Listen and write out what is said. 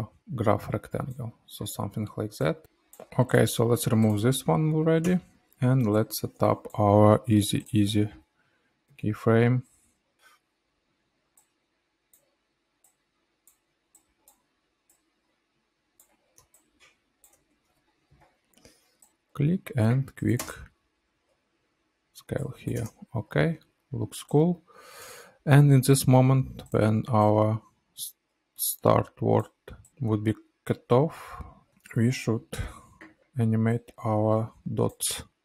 graph rectangle. So something like that. Okay, so let's remove this one already, and let's set up our easy keyframe. Click and quick scale here. Okay, looks cool. And in this moment, when our start word would be cut off, we should animate our dots